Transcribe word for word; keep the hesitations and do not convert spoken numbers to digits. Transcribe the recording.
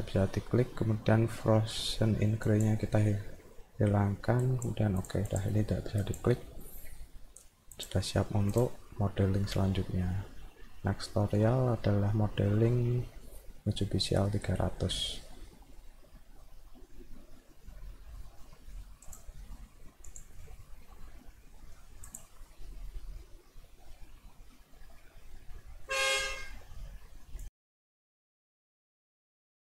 bisa diklik, kemudian frozen in gray nya kita hilangkan, kemudian oke okay, dah ini tidak bisa diklik, sudah siap untuk modeling selanjutnya. Next tutorial adalah modeling Mitsubishi L tiga ratus.